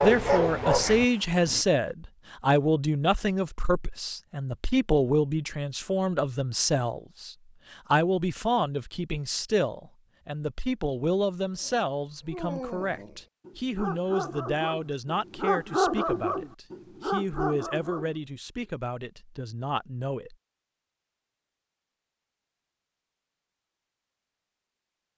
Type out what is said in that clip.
Therefore a sage has said, "I will do nothing of purpose, and the people will be transformed of themselves. I will be fond of keeping still, and the people will of themselves become correct." He who knows the Tao does not care to speak about it. He who is ever ready to speak about it does not know it.